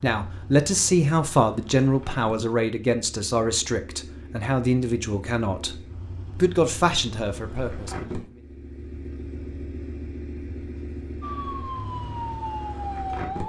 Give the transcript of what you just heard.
Now, let us see how far the general powers arrayed against us are restrict, and how the individual cannot. Good God fashioned her for a purpose.